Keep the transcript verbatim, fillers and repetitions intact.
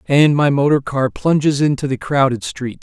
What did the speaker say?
and my motor car plunges into the crowded street.